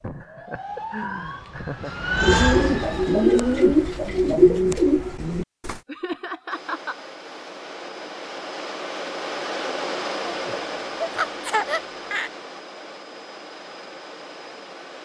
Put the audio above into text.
(no speech)